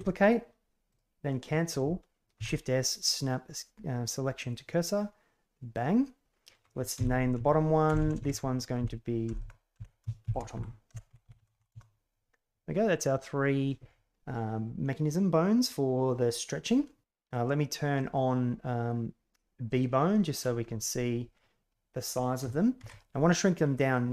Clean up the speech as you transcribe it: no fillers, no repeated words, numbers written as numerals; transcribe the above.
duplicate, then cancel, Shift-S, snap selection to cursor, bang. Let's name the bottom one. This one's going to be bottom. Okay, that's our 3 mechanism bones for the stretching. Let me turn on B bone just so we can see the size of them. I want to shrink them down